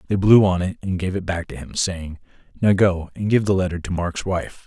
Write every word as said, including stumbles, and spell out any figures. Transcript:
They blew on it and gave it back to him, saying, "Now go and give the letter to Mark's wife."